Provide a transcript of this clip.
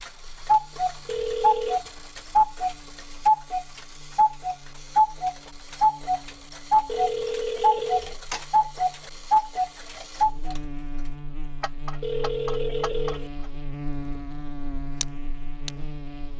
(no speech)